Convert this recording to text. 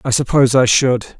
I suppose I should.